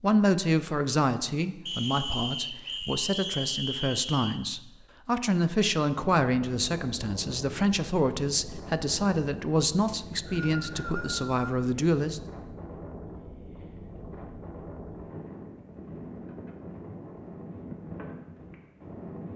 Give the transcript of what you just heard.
One motive for anxiety, on my part, was set at rest in the first lines. After an official inquiry into the circumstances, the French authorities had decided that it was not expedient to put the survivor of the duelist